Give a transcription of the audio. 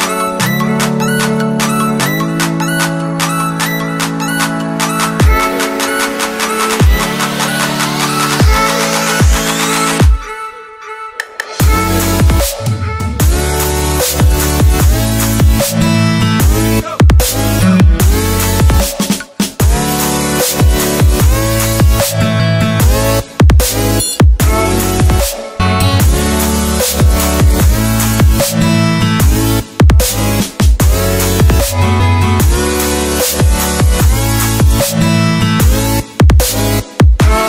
(no speech)